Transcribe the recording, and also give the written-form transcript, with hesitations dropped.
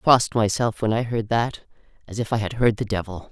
crossed myself when I heard that, as if I had heard the devil.